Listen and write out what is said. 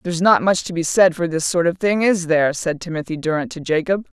"There's not much to be said for this sort of thing, is there?" said Timothy Durrant to Jacob.